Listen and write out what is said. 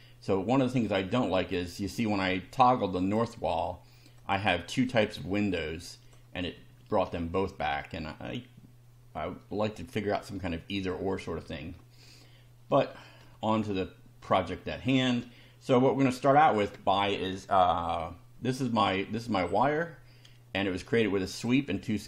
So one of the things I don't like is, you see when I toggle the north wall, I have two types of windows, and it brought them both back, and I would like to figure out some kind of either or sort of thing. But on to the project at hand. So what we're going to start out with is this is my wire, and it was created with a sweep and two